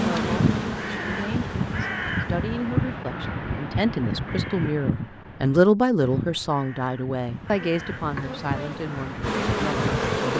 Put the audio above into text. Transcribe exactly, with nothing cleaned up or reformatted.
Studying her reflection, intent in this crystal mirror, and little by little her song died away. I gazed upon her silent and wondering.